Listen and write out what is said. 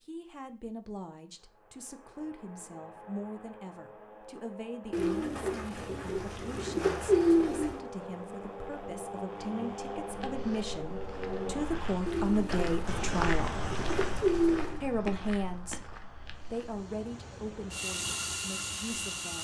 He had been obliged to seclude himself more than ever, to evade the immense applications presented to him for the purpose of obtaining tickets of admission to the court on the day of trial. Terrible hands. They are ready to open for you. Make use of them.